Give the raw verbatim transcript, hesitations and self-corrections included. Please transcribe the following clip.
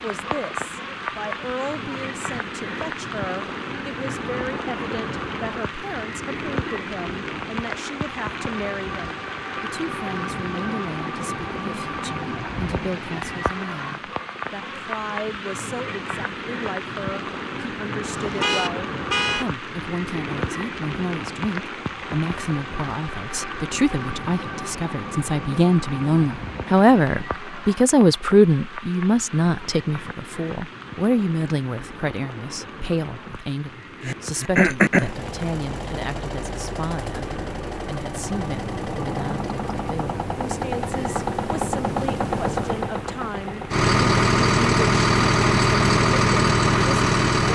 was this. By Earl being sent to fetch her, it was very evident that her parents approved of him and that she would have to marry him. The two friends remained alone to speak of their future and to build castles in the air. That Clyde was so exactly like her, he understood it well. Come, if one can't always eat, one can always drink. A maxim of poor Arthur's, the truth of which I have discovered since I began to be lonely. However, because I was prudent, you must not take me for a fool. What are you meddling with? Cried Aramis, pale with anger, suspecting that D'Artagnan had acted as a spy on him and had seen him in the circumstances was simply a question of time.